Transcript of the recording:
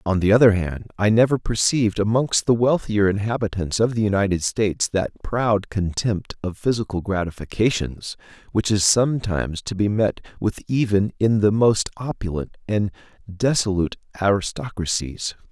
On the other hand, I never perceived amongst the wealthier inhabitants of the United States that proud contempt of physical gratifications, which is sometimes to be met with even in the most opulent and dissolute aristocracies.